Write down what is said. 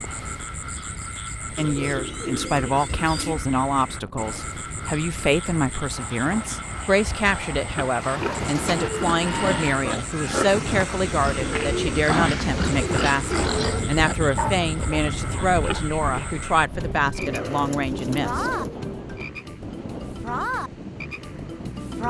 10 years, in spite of all counsels and all obstacles. Have you faith in my perseverance? Grace captured it, however, and sent it flying toward Miriam, who was so carefully guarded that she dared not attempt to make the basket, and after a feint, managed to throw it to Nora, who tried for the basket at long range and missed.